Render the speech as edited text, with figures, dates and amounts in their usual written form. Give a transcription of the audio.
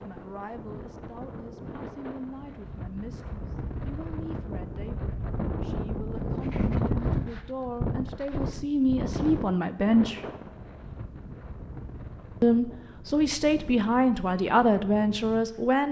My rival is doubtless passing the night with my mistress; he will leave her at daybreak; she will accompany him to the door, and they will see me asleep on my bench." So he stayed behind while the other adventurers went